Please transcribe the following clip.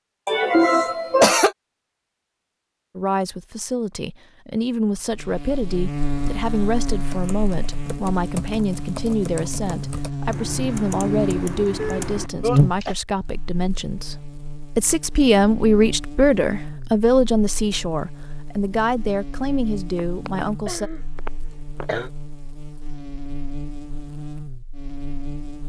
rise with facility, and even with such rapidity that, having rested for a moment, while my companions continued their ascent, I perceived them already reduced by distance to microscopic dimensions. At 6 p.m. we reached Burdur, a village on the seashore, and the guide there, claiming his due, my uncle said,